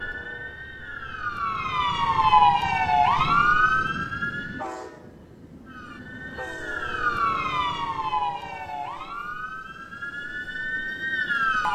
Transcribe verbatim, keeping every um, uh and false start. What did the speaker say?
(no speech)